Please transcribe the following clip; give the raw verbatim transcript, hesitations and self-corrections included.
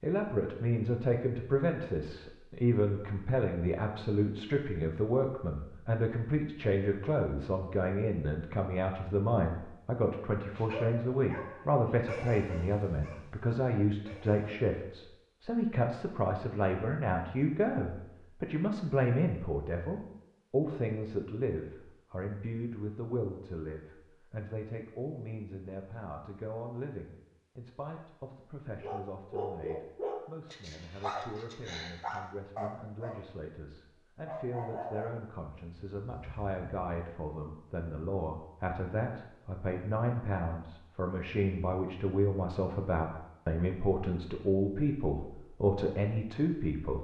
Elaborate means are taken to prevent this, even compelling the absolute stripping of the workman and a complete change of clothes on going in and coming out of the mine. I got twenty-four shillings a week, rather better paid than the other men, because I used to take shifts. So he cuts the price of labour and out you go. But you mustn't blame him, poor devil. All things that live are imbued with the will to live, and they take all means in their power to go on living. In spite of the professions often made, most men have a pure opinion of congressmen and legislators, and feel that their own conscience is a much higher guide for them than the law. Out of that, I paid nine pounds for a machine by which to wheel myself about. Same importance to all people, or to any two people.